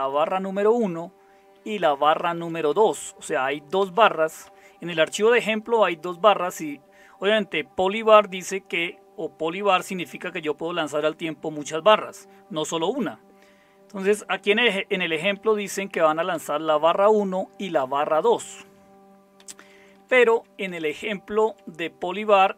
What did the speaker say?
la barra número 1 y la barra número 2. O sea, hay dos barras. En el archivo de ejemplo hay dos barras y obviamente polybar dice que, o polybar significa que yo puedo lanzar al tiempo muchas barras, no solo una. Entonces aquí en el ejemplo dicen que van a lanzar la barra 1 y la barra 2. Pero en el ejemplo de polybar